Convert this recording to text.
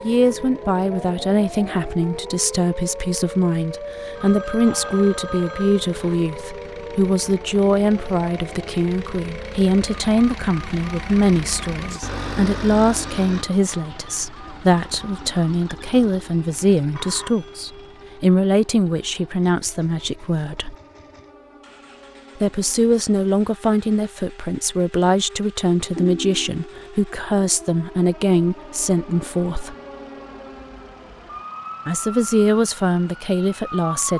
Years went by without anything happening to disturb his peace of mind, and the prince grew to be a beautiful youth, who was the joy and pride of the king and queen. He entertained the company with many stories, and at last came to his latest, that of turning the caliph and vizier into stools, in relating which he pronounced the magic word. Their pursuers, no longer finding their footprints, were obliged to return to the magician, who cursed them and again sent them forth. As the vizier was firm, the caliph at last said